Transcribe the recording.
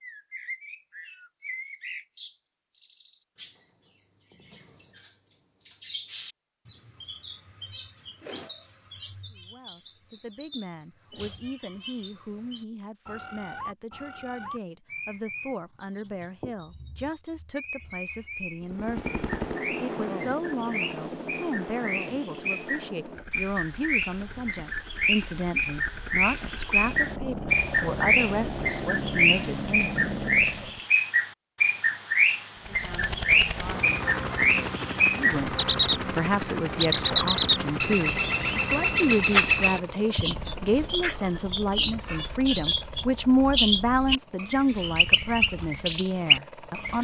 Well, that the big man was even he whom he had first met at the churchyard gate of the thorp under Bear Hill. Justice took the place of pity and mercy. It was so long ago, I am barely able to appreciate your own views on the subject. Incidentally, not a scrap of paper or other reference was to be noted in it. Perhaps it was the extra oxygen, too. The slightly reduced gravitation gave him a sense of lightness and freedom which more than balanced the jungle-like oppressiveness of the air. On